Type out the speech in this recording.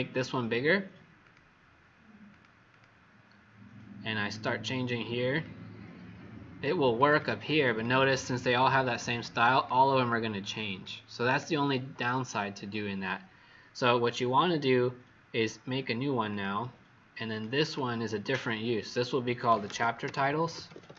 make this one bigger, and I start changing here, it will work up here, but notice since they all have that same style, all of them are going to change. So that's the only downside to doing that. So what you want to do is make a new one now, and then this one is a different use. This will be called the chapter titles.